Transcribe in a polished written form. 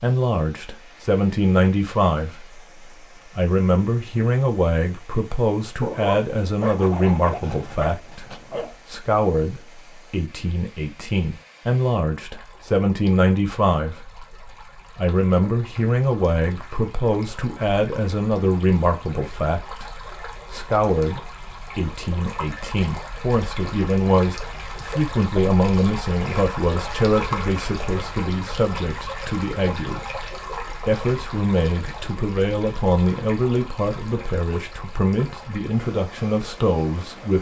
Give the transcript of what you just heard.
Enlarged, 1795. I remember hearing a wag propose to add as another remarkable fact. Scoured, 1818. Enlarged, 1795. I remember hearing a wag propose to add as another remarkable fact. Scoured, 1818. Forrester even was frequently among the missing, but was charitably supposed to be subject to the ague. Efforts were made to prevail upon the elderly part of the parish to permit the introduction of stoves with